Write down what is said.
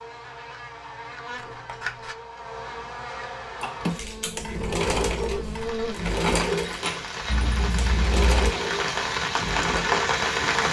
(no speech)